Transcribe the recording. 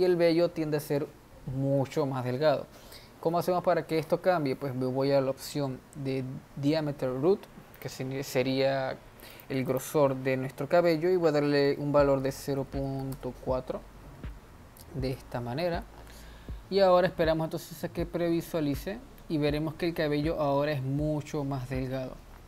y el vello tiende a ser mucho más delgado. ¿Cómo hacemos para que esto cambie? Pues me voy a la opción de Diameter Root, que sería el grosor de nuestro cabello, y voy a darle un valor de 0.4 de esta manera. Y ahora esperamos entonces a que previsualice y veremos que el cabello ahora es mucho más delgado.